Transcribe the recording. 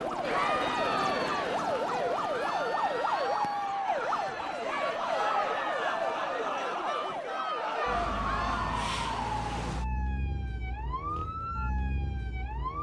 (no speech)